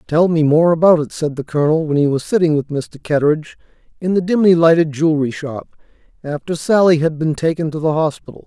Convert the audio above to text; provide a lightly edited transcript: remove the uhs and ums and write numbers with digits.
"Tell me more about it," said the colonel when he was sitting with Mr. Ketteridge in the dimly lighted jewelry shop, after Sally had been taken to the hospital.